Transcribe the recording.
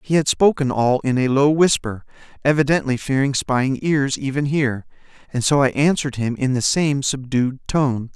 He had spoken all in a low whisper, evidently fearing spying ears even here, and so I answered him in the same subdued tone.